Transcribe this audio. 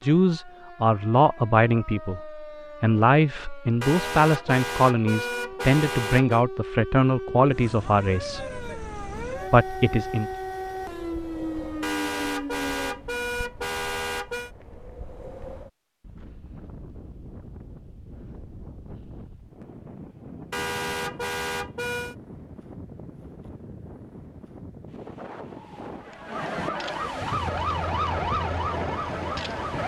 Jews are law-abiding people, and life in those Palestine colonies tended to bring out the fraternal qualities of our race. But it is in